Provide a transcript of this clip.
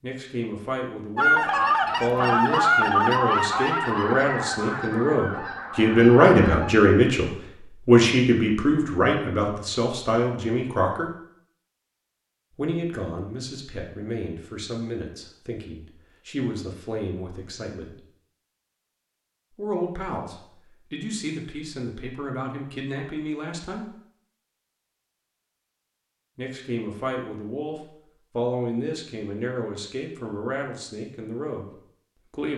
Next came a fight with a wolf. Following this came a narrow escape from a rattlesnake in the road. He had been right about Jerry Mitchell. Was she to be proved right about the self-styled Jimmy Crocker? When he had gone, Mrs. Pett remained for some minutes, thinking. She was aflame with excitement. "We're old pals. Did you see the piece in the paper about him kidnapping me last time?" Next came a fight with a wolf. Following this came a narrow escape from a rattlesnake in the road. Cleve